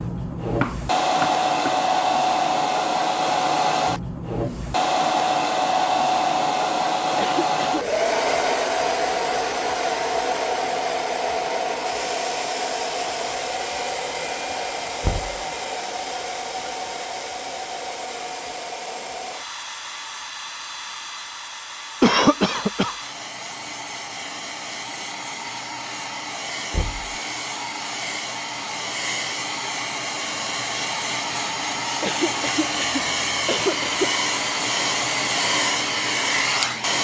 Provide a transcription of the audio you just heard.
(no speech)